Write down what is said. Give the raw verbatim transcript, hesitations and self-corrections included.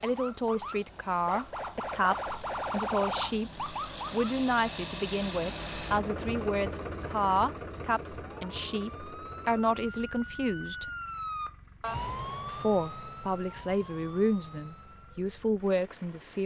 a little toy street car, a cup and a toy sheep would do nicely to begin with, as the three words car, cup and sheep are not easily confused. four. Public slavery ruins them. Useful works in the field